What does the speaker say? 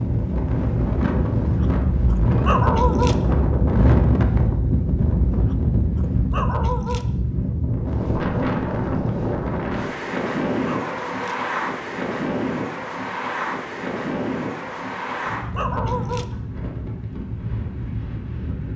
(no speech)